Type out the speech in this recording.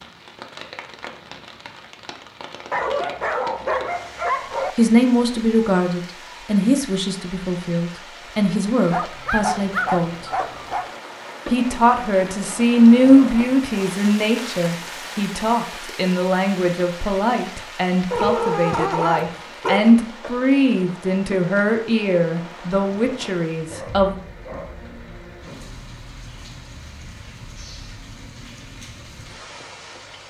His name was to be regarded, and his wishes to be fulfilled, and his work passed like gold. He taught her to see new beauties in nature. He talked in the language of polite and cultivated life, and breathed into her ear the witcheries of